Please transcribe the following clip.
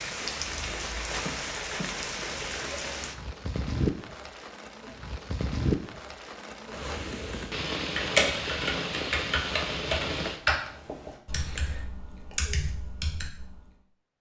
(no speech)